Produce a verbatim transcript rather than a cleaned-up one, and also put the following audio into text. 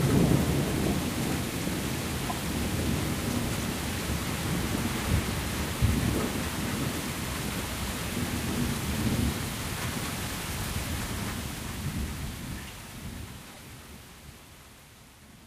(no speech)